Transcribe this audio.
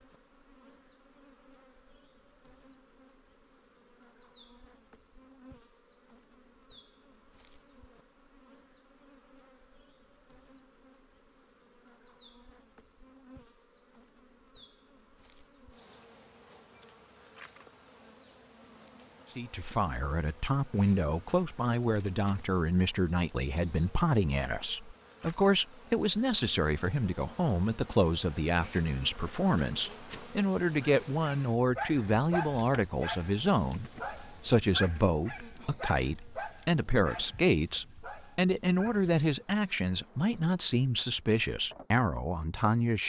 To fire at a top window close by where the doctor and Mr. Knightley had been potting at us. Of course, it was necessary for him to go home at the close of the afternoon's performance in order to get 1 or 2 valuable articles of his own, such as a boat, a kite, and a pair of skates, and in order that his actions might not seem suspicious. Arrow on Tanya's